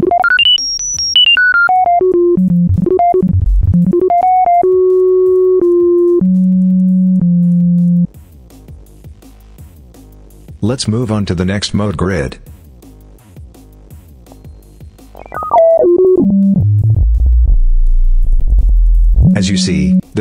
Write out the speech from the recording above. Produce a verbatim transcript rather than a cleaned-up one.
Let's move on to the next mode grid. As you see,